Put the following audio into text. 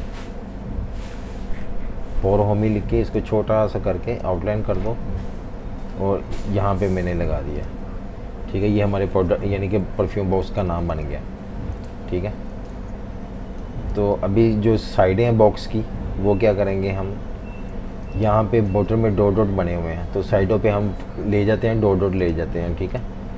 4 होमी लिख के इसको छोटा सा करके आउटलाइन कर दो और यहाँ पे मैंने लगा दिया। ठीक है, ये हमारे प्रोडक्ट यानी कि परफ्यूम बॉक्स का नाम बन गया। ठीक है, तो अभी जो साइडें हैं बॉक्स की वो क्या करेंगे हम, यहाँ पे बॉटम में डॉट डॉट बने हुए हैं तो साइडों पे हम ले जाते हैं, डॉट डॉट ले जाते हैं। ठीक है,